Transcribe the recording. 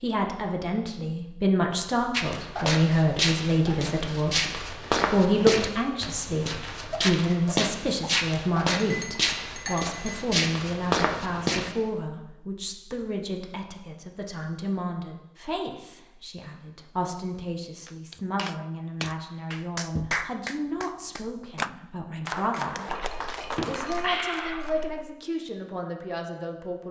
He had evidently been much startled when he heard whose lady visit it was, for he looked anxiously, even suspiciously at Marguerite, whilst performing the elaborate bows before her, which the rigid etiquette of the time demanded. "Faith," she added, ostentatiously smothering an imaginary yawn, "had you not spoken about my brother—" "Is there not something like an execution upon the Piazza del Popolo